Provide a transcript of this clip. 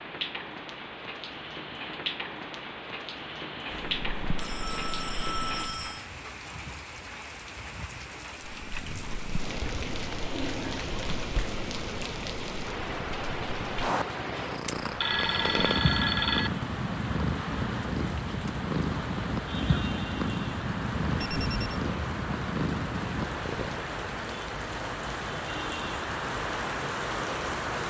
(no speech)